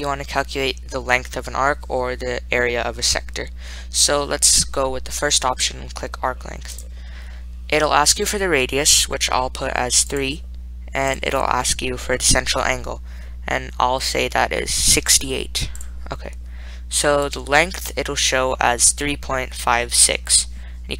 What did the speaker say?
You want to calculate the length of an arc or the area of a sector. So let's go with the first option and click arc length. It'll ask you for the radius, which I'll put as 3, and it'll ask you for the central angle, and I'll say that is 68. Okay, so the length it'll show as 3.56.